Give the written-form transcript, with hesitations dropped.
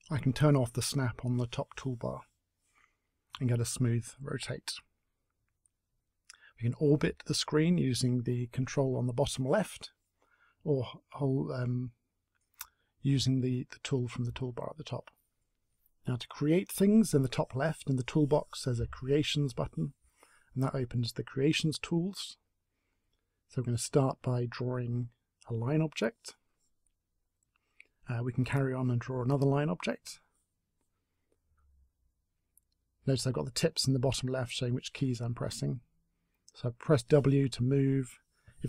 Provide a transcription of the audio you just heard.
I can turn off the snap on the top toolbar and get a smooth rotate. We can orbit the screen using the control on the bottom left, or using the tool from the toolbar at the top. Now to create things, in the top left in the toolbox there's a Creations button, and that opens the Creations tools. So we're going to start by drawing a line object. We can carry on and draw another line object. Notice I've got the tips in the bottom left showing which keys I'm pressing. So I press W to move.